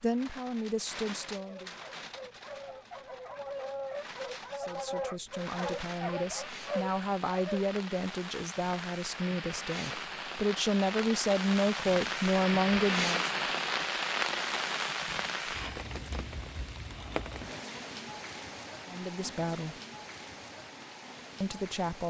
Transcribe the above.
Then Palomides stood still and said Sir Tristram unto Palomides, Now have I thee at advantage as thou hadst me this day, but it shall never be said in no court nor among good knights end of this battle. Into the chapel